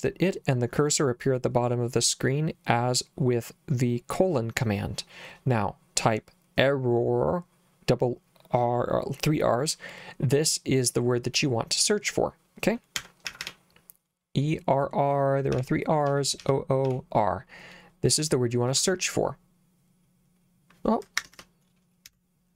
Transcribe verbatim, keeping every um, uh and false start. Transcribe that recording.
that it and the cursor appear at the bottom of the screen as with the colon command. Now type error, double R, three R's. This is the word that you want to search for, okay? E R R, there are three R's, O O R. This is the word you want to search for. Oh,